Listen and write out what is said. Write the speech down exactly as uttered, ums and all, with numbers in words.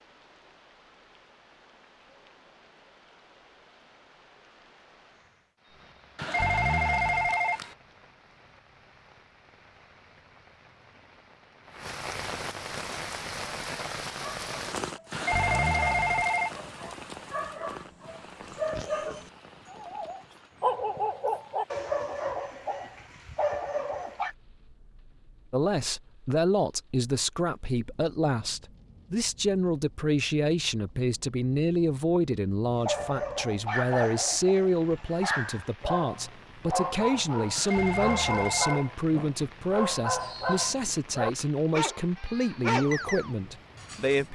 Alas, their lot is the scrap heap at last. This general depreciation appears to be nearly avoided in large factories where there is serial replacement of the parts, but occasionally some invention or some improvement of process necessitates an almost completely new equipment. They